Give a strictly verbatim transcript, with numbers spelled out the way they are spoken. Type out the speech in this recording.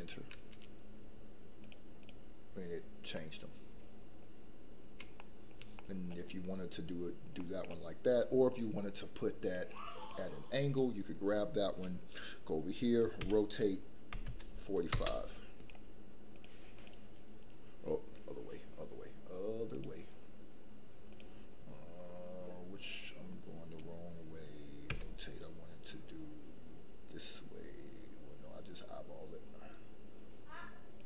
enter and it changed them. And if you wanted to do it, do that one like that, or if you wanted to put that at an angle, you could grab that one, go over here, rotate forty-five. Oh, other way, other way, other way. Uh, which I'm going the wrong way. Rotate. I wanted to do this way. Well, no, I just eyeball it.